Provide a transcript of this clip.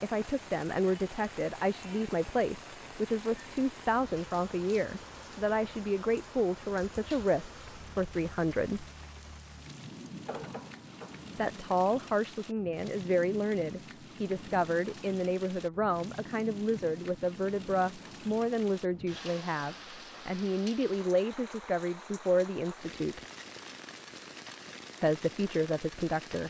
If I took them and were detected, I should lose my place, which is worth 2,000 francs a year, so that I should be a great fool to run such a risk for 300. That tall, harsh-looking man is very learned. He discovered, in the neighborhood of Rome, a kind of lizard with a vertebra more than lizards usually have, and he immediately laid his discovery before the Institute. Says the features of his conductor.